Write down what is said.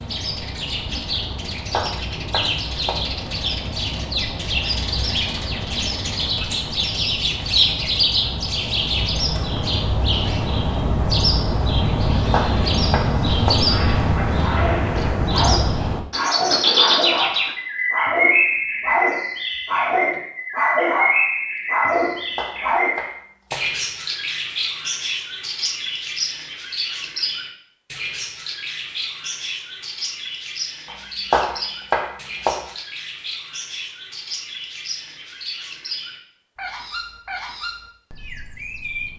(no speech)